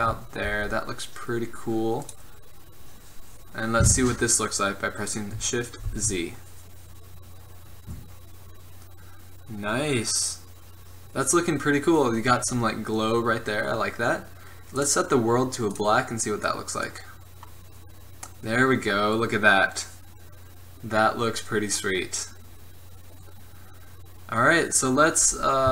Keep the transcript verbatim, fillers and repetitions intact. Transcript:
out there. That looks pretty cool. And let's see what this looks like by pressing Shift Z. Nice. That's looking pretty cool. You got some like glow right there. I like that. Let's set the world to a black and see what that looks like. There we go. Look at that. That looks pretty sweet. Alright, so let's uh